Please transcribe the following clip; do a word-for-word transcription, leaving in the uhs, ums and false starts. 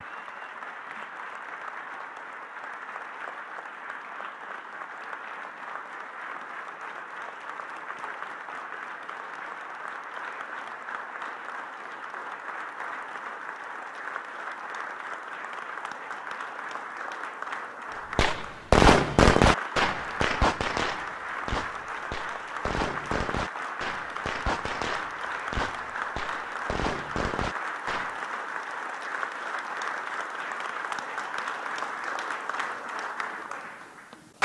(no speech)